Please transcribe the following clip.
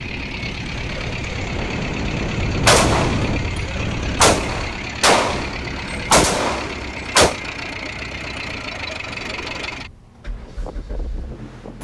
(no speech)